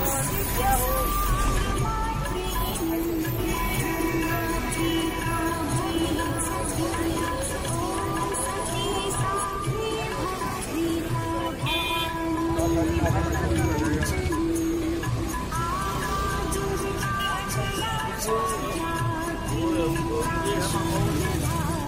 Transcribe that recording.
(no speech)